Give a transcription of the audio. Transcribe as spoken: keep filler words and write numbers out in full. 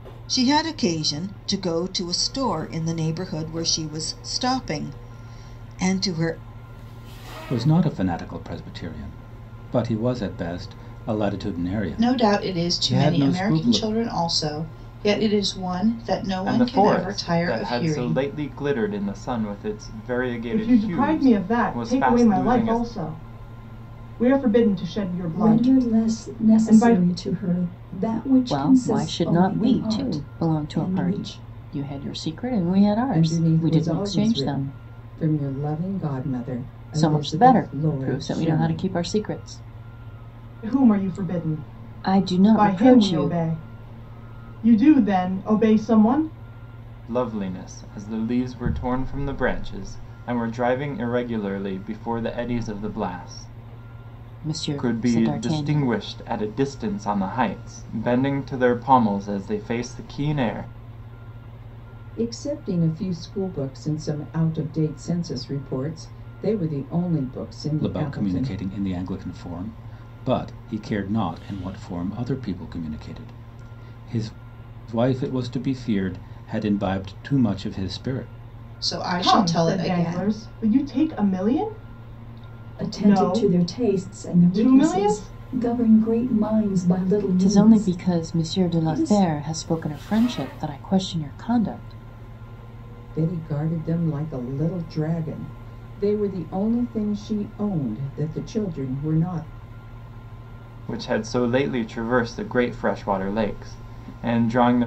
She had occasion to go to a store in the neighborhood where she was stopping, and to her was not a fanatical Presbyterian, but he was at best a latitudinarian. No doubt it is to many no American children also, yet it is one that no and one can ever tire that of had hearing. So lately glittered in the sun with its variegated hues. If you deprive me of that, take away my life also. We are forbidden to shed your blood. Render less necessary to her that which well, why should not we too belong to a party? You had your secret and we had ours. We didn't exchange them. From your loving godmother, so much the better. Proves that we know how to keep our secrets. To whom are you forbidden? I do not By reproach him you. Obey. You do, then, obey someone? Loveliness, as the leaves were torn from the branches, and were driving irregularly before the eddies of the blast, Monsieur could be distinguished at a distance on the heights, bending to their pommels as they faced the keen air. Excepting a few schoolbooks and some out-of-date census reports, they were the only books in the about communicating in the Anglican form, but he cared not in what form other people communicated. His wife, it was to be feared, had imbibed too much of his spirit. So I Come, shall tell it again. Danglers, will you take a million? Attentive no. to their tastes and their weaknesses, govern great minds by little means. It is only because Monsieur de la Fère has spoken of friendship that I question your conduct. Betty guarded them like a little dragon. They were the only things she owned that the children were not. Which had so lately traversed the great freshwater lakes, and drawing